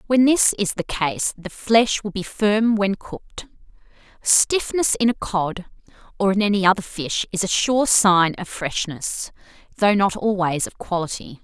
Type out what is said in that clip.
When this is the case, the flesh will be firm when cooked. Stiffness in a cod or in any other fish is a sure sign of freshness, though not always of quality.